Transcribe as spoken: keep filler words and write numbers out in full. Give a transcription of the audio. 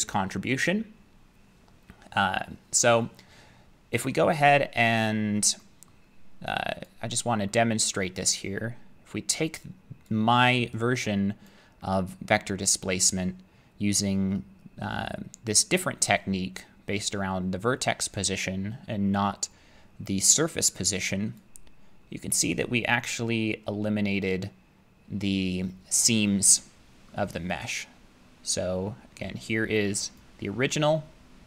contribution. Uh, so if we go ahead and uh, I just want to demonstrate this here. If we take my version of vector displacement using uh, this different technique based around the vertex position and not the surface position, you can see that we actually eliminated the seams of the mesh. So again, here is the original